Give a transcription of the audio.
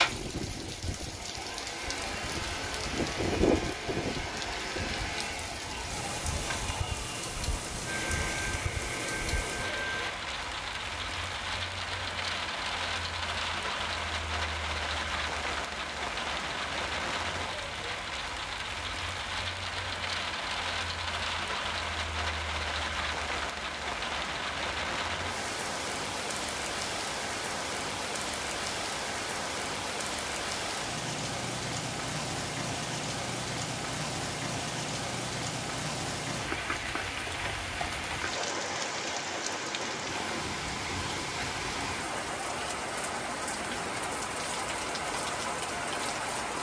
(no speech)